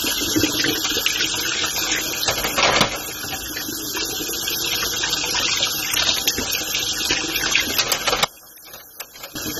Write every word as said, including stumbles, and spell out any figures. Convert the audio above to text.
(no speech)